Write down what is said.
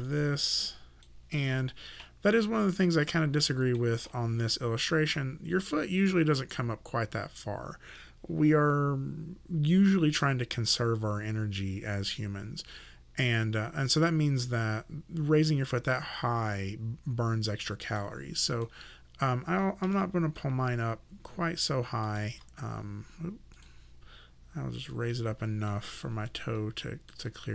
this. And that is one of the things I kind of disagree with on this illustration. Your foot usually doesn't come up quite that far. We are usually trying to conserve our energy as humans. And so that means that raising your foot that high burns extra calories. So I'm not going to pull mine up quite so high. I'll just raise it up enough for my toe to clear